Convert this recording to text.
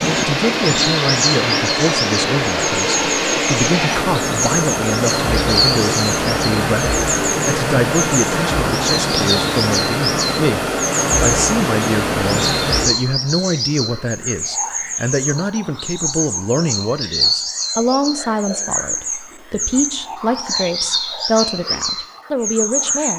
To give you a general idea of the force of this overlap, he began to cough violently enough to make the windows in the cafe rattle, and to divert the attention of the chess players from their game. I see, my dear fellow, that you have no idea what that is, and that you're not even capable of learning what it is. A long silence followed. The peach, like the grapes, fell to the ground. There will be a rich man